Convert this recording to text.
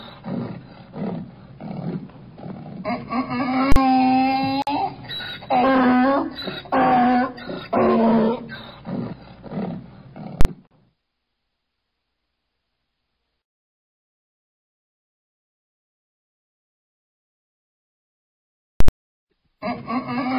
(no speech)